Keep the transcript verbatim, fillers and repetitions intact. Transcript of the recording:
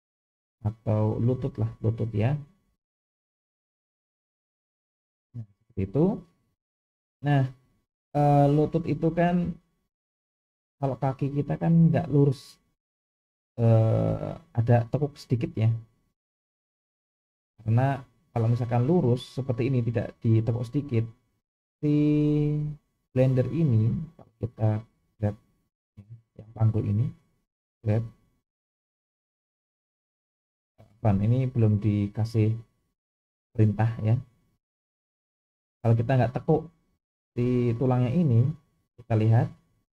atau lutut lah, lutut ya. Nah, seperti itu. Nah, e, lutut itu kan kalau kaki kita kan nggak lurus, e, ada tekuk sedikit ya. Karena kalau misalkan lurus seperti ini, tidak ditekuk sedikit, si blender ini kalau kita grab yang panggul ini, grab ban ini belum dikasih perintah ya. Kalau kita nggak tekuk di tulangnya ini, kita lihat